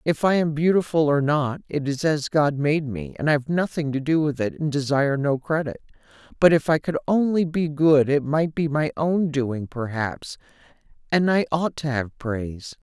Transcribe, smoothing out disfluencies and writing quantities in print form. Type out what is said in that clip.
If I am beautiful or not, it is as God made me, and I have nothing to do with it and desire no credit. But if I could only be good, it might be my own doing, perhaps, and I ought to have praise.